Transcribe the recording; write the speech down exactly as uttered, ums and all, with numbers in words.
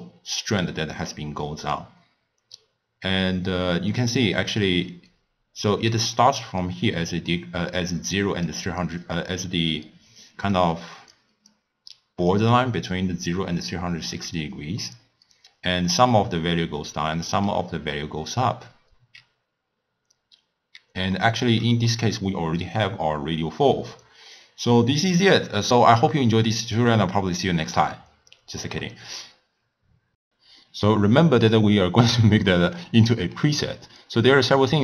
strand that has been goes out. And uh, you can see actually, so it starts from here as a uh, as zero and the three hundred uh, as the kind of borderline between the zero and the three hundred sixty degrees, and some of the value goes down and some of the value goes up. And actually in this case we already have our radial fold. So this is it. Uh, so I hope you enjoyed this tutorial, and I'll probably see you next time. Just kidding. So remember that we are going to make that into a preset. So there are several things